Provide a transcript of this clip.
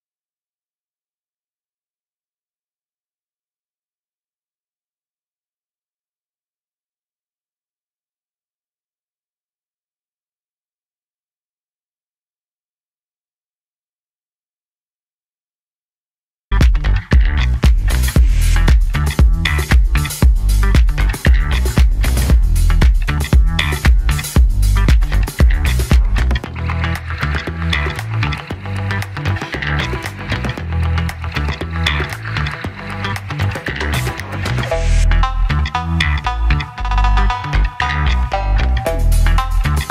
(no speech)